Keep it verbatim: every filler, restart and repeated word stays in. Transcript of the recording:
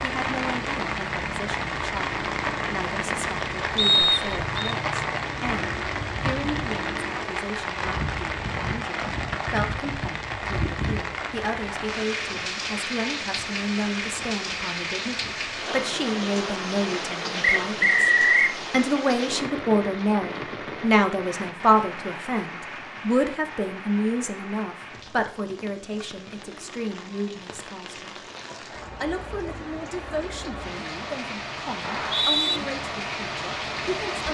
He had no idea of her position in the shop, neither suspected who Lord Philip was, and, hearing the woman's accusation not being unusual, felt compelled to interfere. The others behaved to her as to any customer known to stand upon her dignity, but she made them no return in politeness, and the way she would order Mary, now there was no father to offend, would have been amusing enough, but for the irritation its extreme rudeness caused her. I look for a little more devotion from you than from a common, unrelated creature who thinks